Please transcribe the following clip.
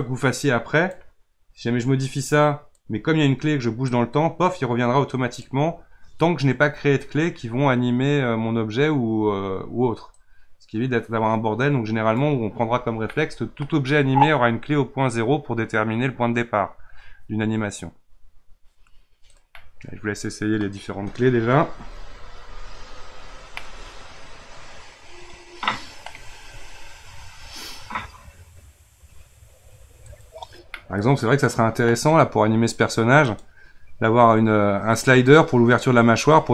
que vous fassiez après. Si jamais je modifie ça, mais comme il y a une clé que je bouge dans le temps, pof, il reviendra automatiquement tant que je n'ai pas créé de clés qui vont animer mon objet ou autre. Ce qui évite d'avoir un bordel. Donc généralement, on prendra comme réflexe que tout objet animé aura une clé au point 0 pour déterminer le point de départ d'une animation. Je vous laisse essayer les différentes clés déjà. Par exemple, c'est vrai que ça serait intéressant là pour animer ce personnage d'avoir un slider pour l'ouverture de la mâchoire.